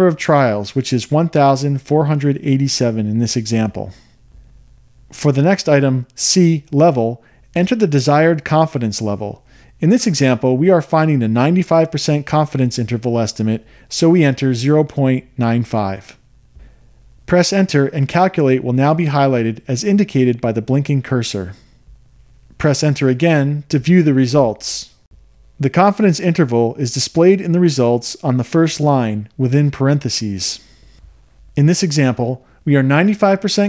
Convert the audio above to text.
of trials, which is 1,487 in this example. For the next item, C, level, enter the desired confidence level. In this example, we are finding a 95% confidence interval estimate, so we enter 0.95. Press Enter and Calculate will now be highlighted as indicated by the blinking cursor. Press Enter again to view the results. The confidence interval is displayed in the results on the first line within parentheses. In this example, we are 95%